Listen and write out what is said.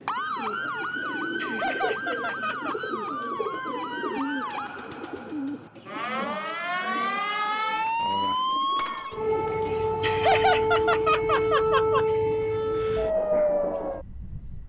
(no speech)